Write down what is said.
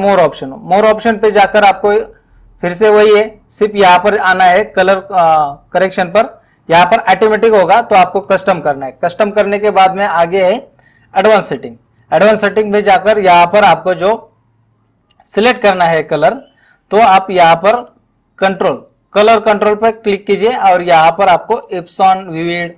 मोर option पे जाकर आपको फिर से वही है, सिर्फ यहाँ पर आना है कलर करेक्शन पर, यहाँ पर ऑटोमेटिक होगा तो आपको कस्टम करना है। कस्टम करने के बाद में आगे है एडवांस सेटिंग। एडवांस सेटिंग में जाकर यहाँ पर आपको जो सिलेक्ट करना है कलर, तो आप यहाँ पर कलर कंट्रोल पर क्लिक कीजिए और यहाँ पर आपको एप्सन विविड